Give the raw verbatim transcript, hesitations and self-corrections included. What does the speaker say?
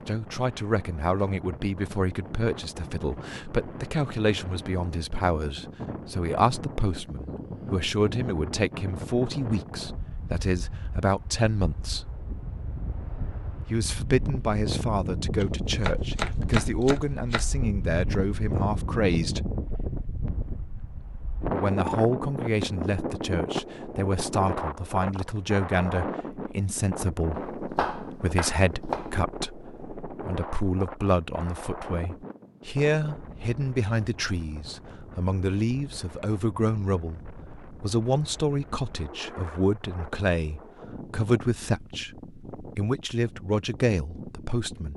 Joe tried to reckon how long it would be before he could purchase the fiddle, but the calculation was beyond his powers, so he asked the postman, who assured him it would take him forty weeks, that is, about ten months. He was forbidden by his father to go to church, because the organ and the singing there drove him half crazed. But when the whole congregation left the church, they were startled to find little Joe Gander insensible, with his head cut, and a pool of blood on the footway. Here, hidden behind the trees, among the leaves of overgrown rubble, was a one-storey cottage of wood and clay, covered with thatch, in which lived Roger Gale, the postman.